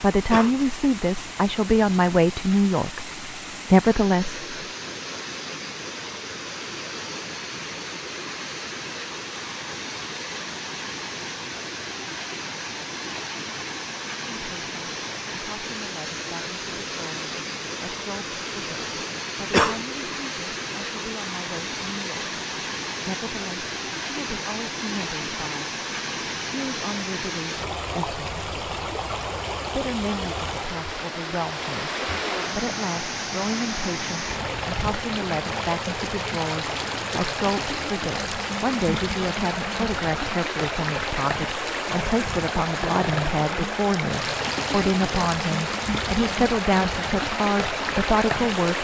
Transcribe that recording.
By the time you receive this, I shall be on my way to New York. Nevertheless, you will be always remembered by Yours unworthily, Ethel. Bitter memories of the past overwhelmed me, but at last, growing impatient, and tossing the letters back into the drawer, I strove to forget. One day he drew a cabinet photograph carefully from his pocket, and placed it upon the blotting pad before me, pored in upon him, and he settled down to such hard, methodical work